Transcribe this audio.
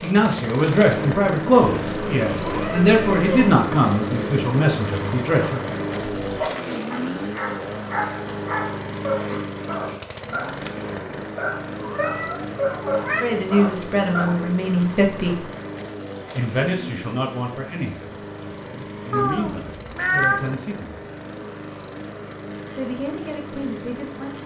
Ignacio was dressed in private clothes, yes, and therefore he did not come as the official messenger of the treasurer. I'm afraid the news is spread among the remaining 50. In Venice, you shall not want for anything. In the meantime, here are 10 sequins. They began to get acquainted. They did lunch